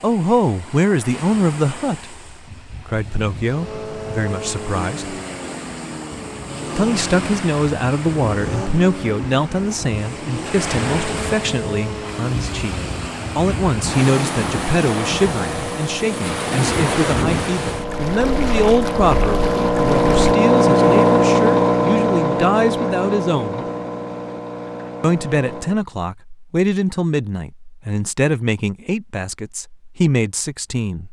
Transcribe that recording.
"Oh ho! Where is the owner of the hut?" cried Pinocchio, very much surprised. Tunny stuck his nose out of the water, and Pinocchio knelt on the sand and kissed him most affectionately on his cheek. All at once he noticed that Geppetto was shivering and shaking as if with a high fever. Remember the old proverb, "Whoever steals his neighbor's shirt usually dies without his own." Going to bed at 10 o'clock, waited until midnight, and instead of making 8 baskets, he made 16.